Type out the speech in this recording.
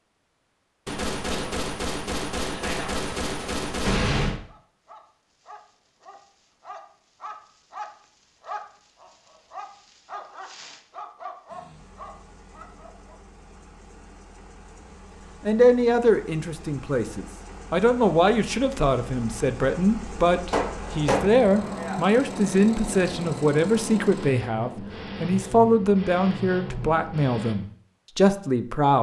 And any other interesting places. I don't know why you should have thought of him, said Breton, but he's there. Myers is in possession of whatever secret they have, and he's followed them down here to blackmail them. Justly proud.